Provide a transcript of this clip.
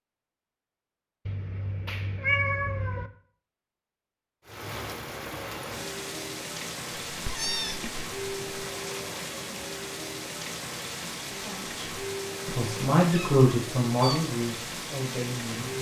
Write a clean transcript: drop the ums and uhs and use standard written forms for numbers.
Smart the closure from modern views of getting